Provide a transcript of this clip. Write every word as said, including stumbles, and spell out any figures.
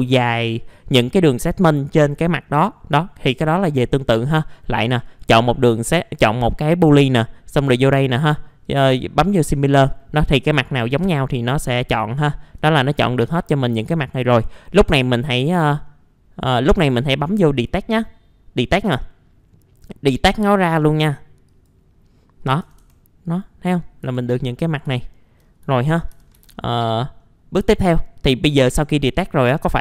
dài những cái đường segment trên cái mặt đó. Đó, thì cái đó là về tương tự ha. Lại nè, chọn một đường set, chọn một cái boolean nè, xong rồi vô đây nè ha. Bấm vô similar, đó thì cái mặt nào giống nhau thì nó sẽ chọn ha. Đó là nó chọn được hết cho mình những cái mặt này rồi. Lúc này mình hãy uh, uh, lúc này mình hãy bấm vô detect nhá. Detect nè. Detect nó ra luôn nha. Đó. Đó, thấy không? Là mình được những cái mặt này. Rồi ha. Uh, bước tiếp theo thì bây giờ sau khi detect rồi á, có phải